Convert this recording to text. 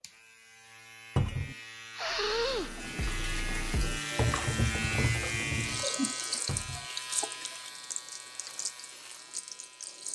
(no speech)